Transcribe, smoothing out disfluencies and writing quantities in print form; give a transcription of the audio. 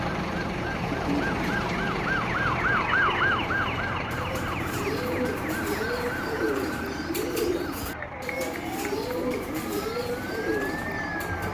(no speech)